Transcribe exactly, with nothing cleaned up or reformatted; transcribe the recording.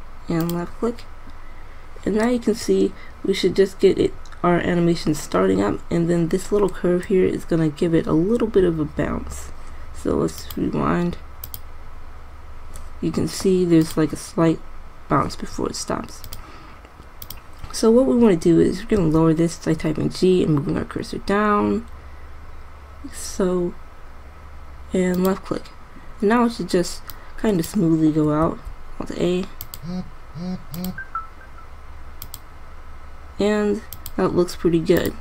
and left click. And now you can see we should just get it, our animation starting up, and then this little curve here is going to give it a little bit of a bounce. So let's rewind. You can see there's like a slight bounce before it stops. So what we want to do is we're going to lower this by typing G and moving our cursor down. So, and left click. And now it should just kind of smoothly go out. Alt A. And that looks pretty good.